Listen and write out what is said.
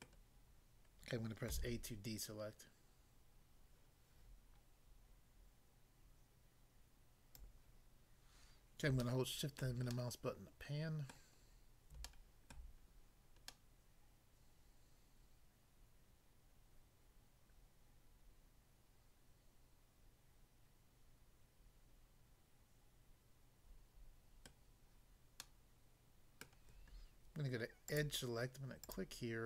Okay, I'm going to press A to deselect. Okay, I'm going to hold Shift and the mouse button to pan. I'm going to go to Edge Select. I'm going to click here.